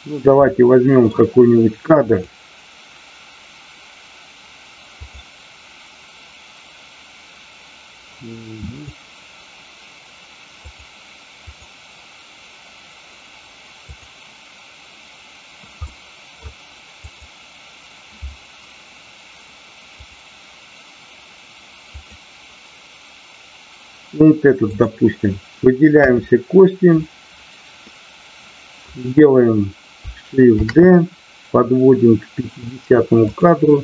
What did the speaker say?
Ну, давайте возьмем какой-нибудь кадр. Вот этот, допустим, выделяем все кости, делаем Shift D, подводим к 50 кадру.